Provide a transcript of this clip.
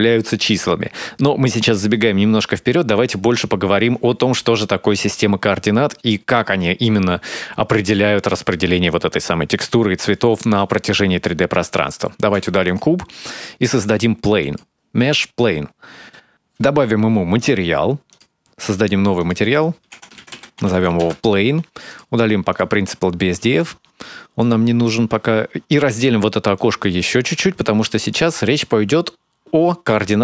являются числами. Но мы сейчас забегаем немножко вперед. Давайте больше поговорим о том, что же такое система координат и как они именно определяют распределение вот этой самой текстуры и цветов на протяжении 3D-пространства. Давайте удалим куб и создадим plane. Mesh plane. Добавим ему материал. Создадим новый материал. Назовем его plane. Удалим пока Principled BSDF. Он нам не нужен пока. И разделим вот это окошко еще чуть-чуть, потому что сейчас речь пойдет о координатах